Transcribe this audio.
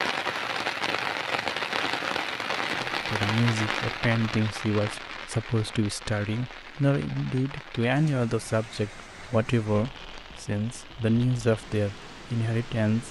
the music or paintings you were supposed to be studying. Now indeed to any other subject whatever, since the news of their inheritance